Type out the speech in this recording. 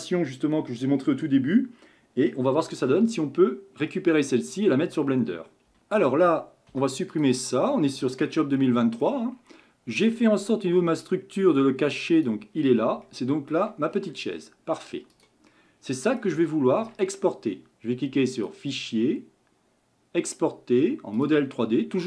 justement que je vous ai montré au tout début. Et on va voir ce que ça donne si on peut récupérer celle-ci et la mettre sur Blender. Alors là, on va supprimer ça. On est sur SketchUp 2023. Hein. J'ai fait en sorte au niveau de ma structure de le cacher, donc il est là. C'est donc là ma petite chaise. Parfait. C'est ça que je vais vouloir exporter. Je vais cliquer sur Fichier, Exporter en modèle 3D. Toujours